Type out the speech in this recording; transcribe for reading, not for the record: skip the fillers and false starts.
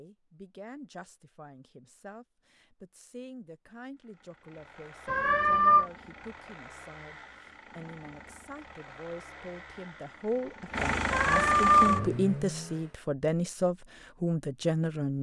began justifying himself, but seeing the kindly jocular face of the general, he took him aside and in an excited voice told him the whole affair, asking him to intercede for Denisov, whom the general knew.